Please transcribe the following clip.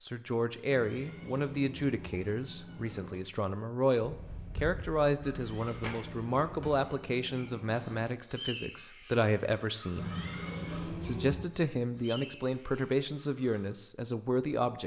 Sir George Airy, one of the adjudicators, recently Astronomer Royal, characterized it as one of the most remarkable applications of mathematics to physics that I have ever seen. Suggested to him the unexplained perturbations of Uranus as a worthy object